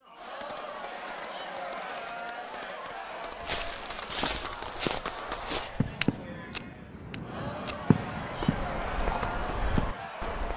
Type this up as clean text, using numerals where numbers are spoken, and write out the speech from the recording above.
(no speech)